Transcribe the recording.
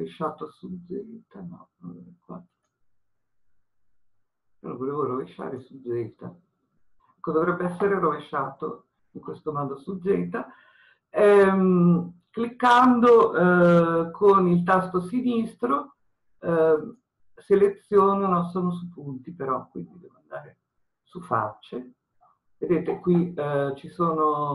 rovesciato su Z, no, qua. Lo volevo rovesciare su Z. Ecco, dovrebbe essere rovesciato in questo modo su Z. Cliccando con il tasto sinistro seleziono, no, sono su punti però, quindi devo andare su facce. Vedete qui ci sono